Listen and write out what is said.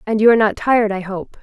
And you are not tired, I hope.